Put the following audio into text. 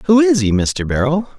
Who is he, Mr. Barrel?